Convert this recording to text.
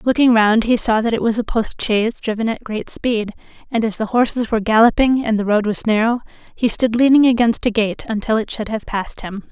Looking round, he saw that it was a post-chaise driven at great speed, and as the horses were galloping and the road was narrow, he stood leaning against a gate until it should have passed him.